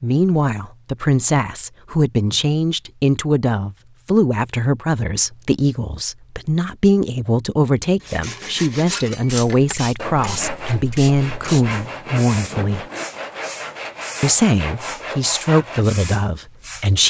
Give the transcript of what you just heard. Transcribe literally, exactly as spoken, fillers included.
Meanwhile, the princess, who had been changed into a dove, flew after her brothers, the eagles, but not being able to overtake them, she rested under a wayside cross and began cooing mournfully. So saying, he stroked the little dove, and she